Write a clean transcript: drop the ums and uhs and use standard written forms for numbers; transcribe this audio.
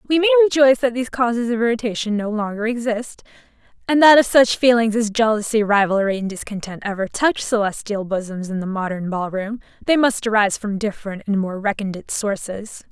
We may rejoice that these causes of irritation no longer exist, and that if such feelings as jealousy, rivalry, and discontent ever touch celestial bosoms in the modern ballroom, they must arise from different and more recondite sources.